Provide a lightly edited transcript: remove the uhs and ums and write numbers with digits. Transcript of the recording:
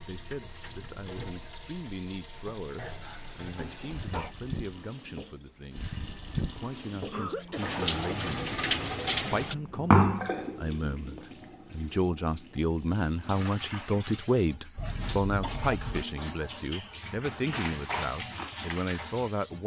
They said that I was an extremely neat thrower, and I seem to have plenty of gumption for the thing, and quite enough constitutional laziness. Quite uncommon, I murmured, and George asked the old man how much he thought it weighed. Gone out pike fishing, bless you, never thinking of a trout, and when I saw that